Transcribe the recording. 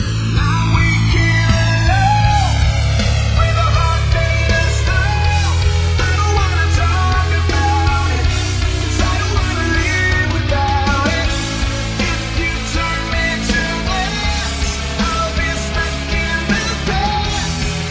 (no speech)